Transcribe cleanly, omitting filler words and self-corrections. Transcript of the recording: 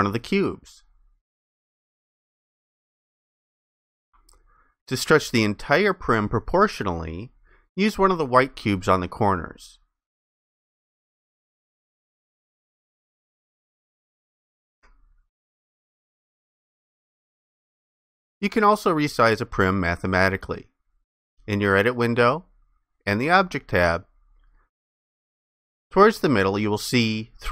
of the cubes. To stretch the entire prim proportionally, use one of the white cubes on the corners. You can also resize a prim mathematically. In your Edit window and the Object tab, towards the middle you will see